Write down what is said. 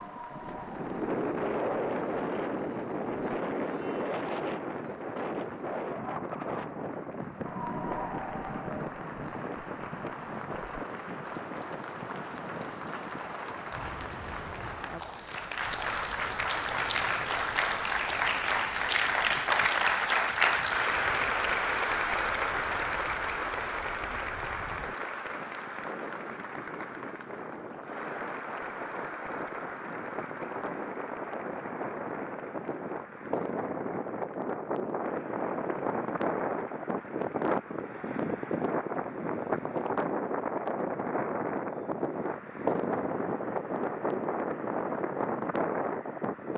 (no speech)